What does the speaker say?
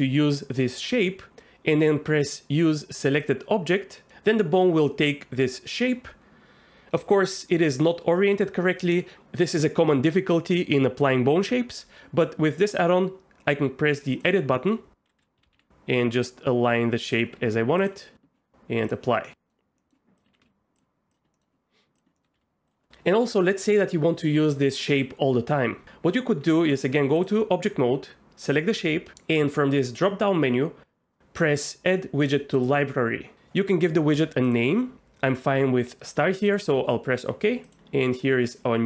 to use this shape and then press use selected object, then the bone will take this shape. Of course, it is not oriented correctly. This is a common difficulty in applying bone shapes, but with this add-on, I can press the edit button and just align the shape as I want it and apply. And also, let's say that you want to use this shape all the time. What you could do is, again, go to object mode, select the shape, and from this drop-down menu, press add widget to library. You can give the widget a name. I'm fine with start here, so I'll press OK. And here is our